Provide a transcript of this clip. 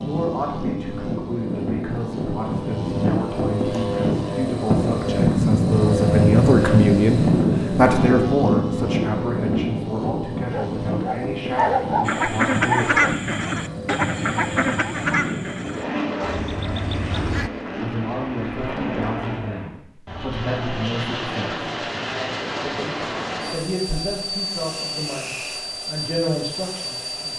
More automated to conclude because Protestants now are trying to use disputable subjects as those of any other communion, that therefore such apprehensions were altogether without any shadow of possibility. With an army of 40,000 men, but met with no success. So he had possessed himself of the money on general instructions.